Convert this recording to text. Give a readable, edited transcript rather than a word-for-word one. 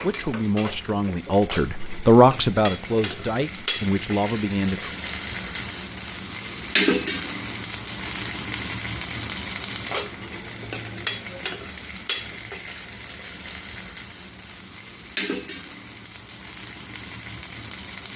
Which will be more strongly altered? The rocks about a closed dike in which lava began to...